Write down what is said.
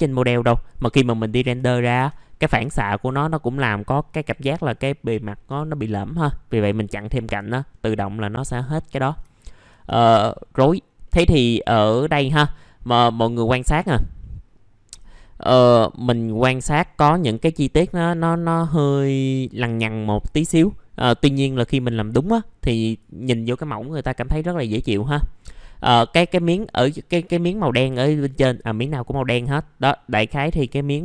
trên model đâu, mà khi mà mình đi render ra cái phản xạ của nó cũng làm có cái cảm giác là cái bề mặt nó bị lởm ha. Vì vậy mình chặn thêm cạnh đó, tự động là nó sẽ hết cái đó. Rối. Thế thì ở đây ha, mà mọi người quan sát nè, mình quan sát có những cái chi tiết nó hơi lằng nhằng một tí xíu. Tuy nhiên là khi mình làm đúng á thì nhìn vô cái mẫu người ta cảm thấy rất là dễ chịu ha. Cái miếng ở cái miếng màu đen ở bên trên, miếng nào cũng màu đen hết đó, đại khái thì cái miếng